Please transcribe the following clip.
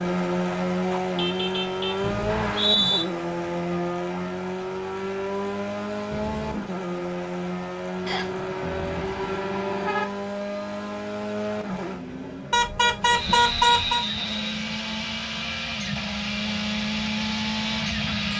(no speech)